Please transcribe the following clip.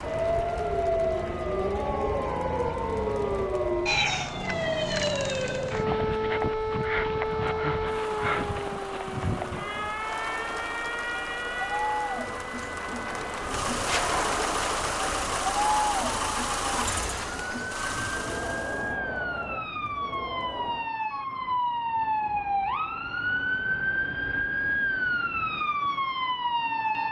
(no speech)